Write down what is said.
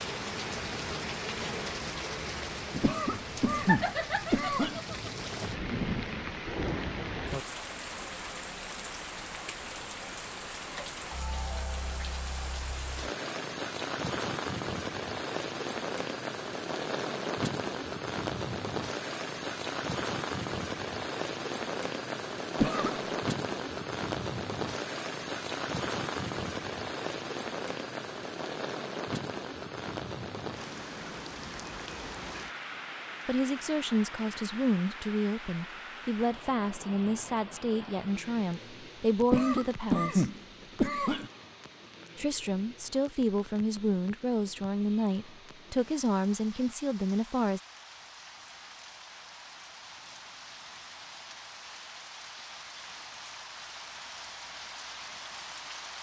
But his exertions caused his wound to reopen. He bled fast, and in this sad state, yet in triumph, they bore him to the palace. Tristram, still feeble from his wound, rose during the night, took his arms, and concealed them in a forest.